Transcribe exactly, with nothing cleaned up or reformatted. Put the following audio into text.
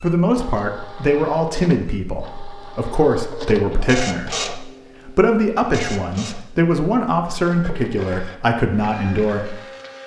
For the most part, they were all timid people. Of course, they were petitioners. But of the uppish ones, there was one officer in particular I could not endure.